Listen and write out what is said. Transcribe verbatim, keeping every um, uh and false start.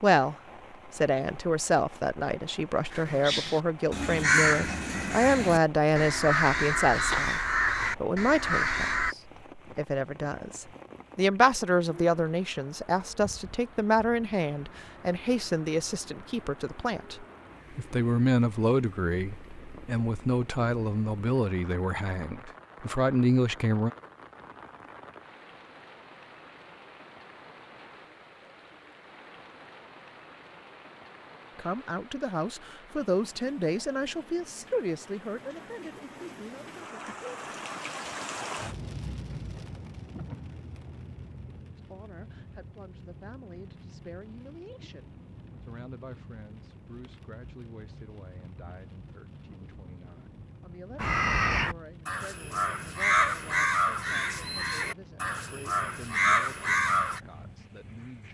"Well," said Anne to herself that night as she brushed her hair before her gilt-framed mirror, "I am glad Diana is so happy and satisfied. But when my turn comes, if it ever does, the ambassadors of the other nations asked us to take the matter in hand and hasten the assistant keeper to the plant." If they were men of low degree, and with no title of nobility, they were hanged. The frightened English came running. "Come out to the house for those ten days, and I shall feel seriously hurt and offended if you do not honor had plunged the family into despair and humiliation." Surrounded by friends, Bruce gradually wasted away and died in thirteen twenty-nine. On the eleventh of February, Scots that knew